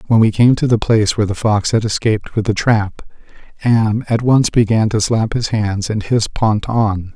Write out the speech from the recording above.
When we came to the place where the fox had escaped with the trap, Am at once began to slap his hands and hiss Pont on.